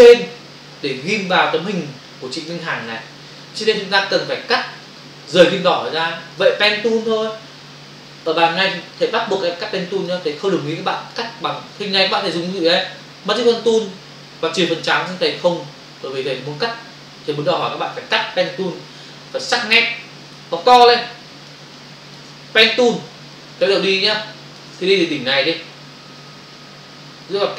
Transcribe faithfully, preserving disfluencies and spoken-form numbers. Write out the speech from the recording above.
tên để ghim vào tấm hình của chị Minh Hằng này, cho nên chúng ta cần phải cắt rời kim đỏ ra. Vậy pen tool thôi. Ở bài này thầy bắt buộc em cắt pen tool nhá, thầy không đồng ý các bạn cắt bằng hình này. Các bạn thể dùng gì đấy, Magic Tool và chìa phần trắng, thầy không, bởi vì thầy muốn cắt, thầy muốn đòi hỏi các bạn phải cắt pen tool, phải sắc nét, nó to lên. Pen tool, cái đầu đi nhá, thì đi từ đỉnh này đi,